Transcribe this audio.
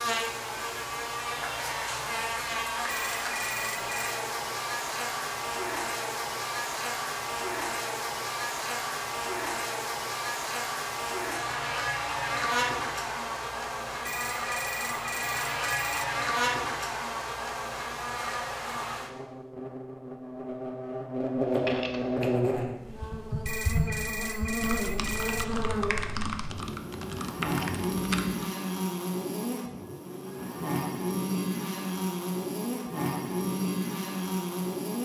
(no speech)